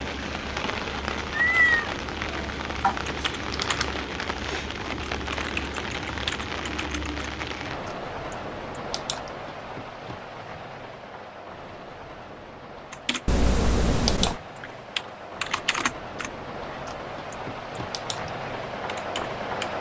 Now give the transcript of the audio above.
(no speech)